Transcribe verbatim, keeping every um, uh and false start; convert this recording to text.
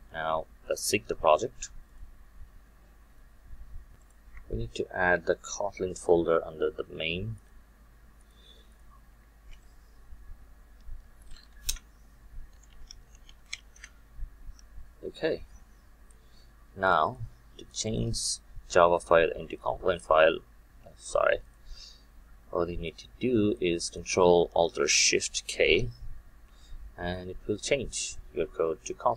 Now let's sync the project. We need to add the Kotlin folder under the main. Okay. Now to change Java file into component file, sorry, all you need to do is Control Alt Shift K, and it will change your code to Kotlin.